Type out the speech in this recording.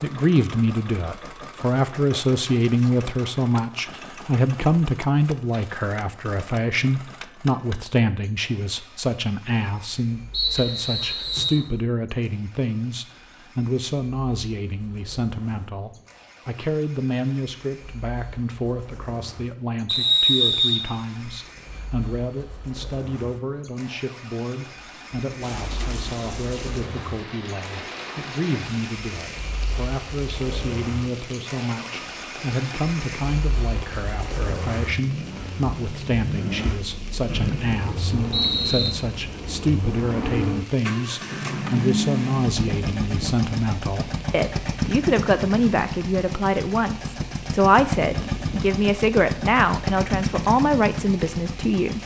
It grieved me to do it, for after associating with her so much, I had come to kind of like her after a fashion, notwithstanding she was such an ass, and said such stupid, irritating things, and was so nauseatingly sentimental. I carried the manuscript back and forth across the Atlantic 2 or 3 times, and read it and studied over it on shipboard, and at last I saw where the difficulty lay. It grieved me to do it, for after associating with her so much, I had come to kind of like her after a fashion, notwithstanding she was such an ass, and said such stupid, irritating things, and was so nauseatingly sentimental. You could have got the money back if you had applied at once. So I said, give me a cigarette now, and I'll transfer all my rights in the business to you.